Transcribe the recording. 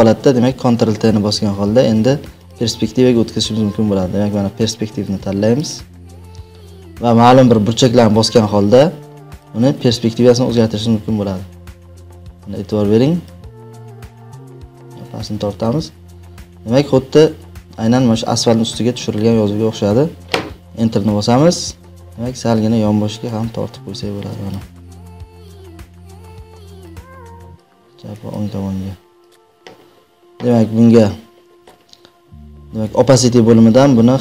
holatda demak Ctrl T ni bosgan holda endi perspektivaga o'tkazishimiz mumkin bo'ladi. Demak, mana perspektivni tanlaymiz va ma'lum bir burchaklarni bosgan holda uni perspektivasini o'zgartirishimiz mumkin bo'ladi. Mana e'tibor bering. Pasini tortamiz. Demak, xuddi aynan mana shu asfaltning ustiga tushirilgan yozuvga o'xshadi. Enter ni bosamiz. Demak, salgina yonboshga ham tortib qo'ysak bo'ladi mana. Chap va o'ng tomonga. Demak, bunga opacity bo'limidan buni